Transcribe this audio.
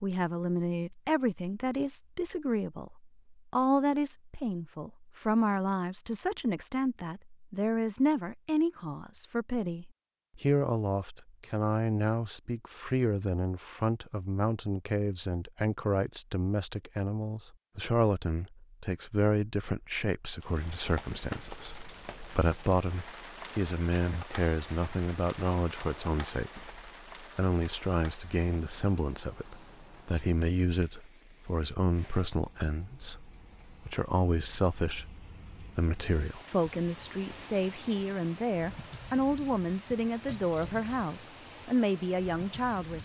We have eliminated everything that is disagreeable, all that is painful, from our lives to such an extent that there is never any cause for pity. Here aloft can I now speak freer than in front of mountain caves and anchorites domestic animals? The charlatan takes very different shapes according to circumstances, but at bottom he is a man who cares nothing about knowledge for its own sake, and only strives to gain the semblance of it, that he may use it for his own personal ends, which are always selfish and material. Folk in the street save here and there an old woman sitting at the door of her house, and maybe a young child with